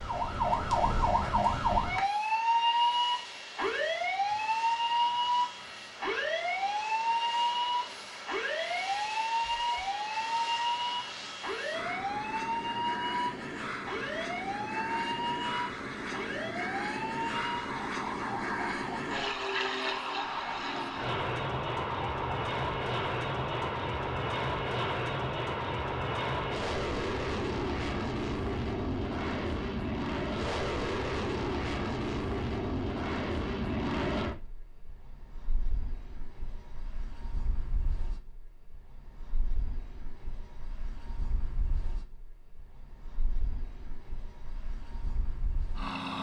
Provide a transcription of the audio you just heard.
(no speech)